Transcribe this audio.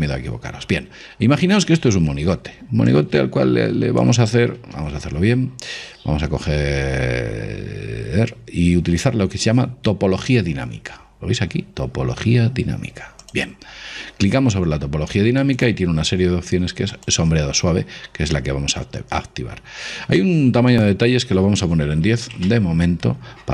miedo a equivocaros. Bien, imaginaos que esto es un monigote al cual le vamos a hacerlo bien, vamos a coger y utilizar lo que se llama topología dinámica. ¿Lo veis aquí? Topología dinámica. Bien, clicamos sobre la topología dinámica y tiene una serie de opciones que es sombreado suave, que es la que vamos a activar. Hay un tamaño de detalles que lo vamos a poner en 10 de momento.